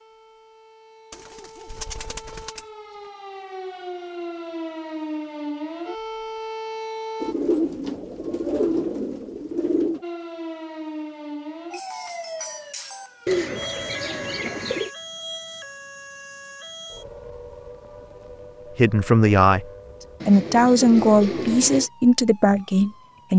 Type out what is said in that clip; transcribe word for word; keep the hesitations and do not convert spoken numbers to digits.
Hidden from the eye, and a thousand gold pieces into the bargain.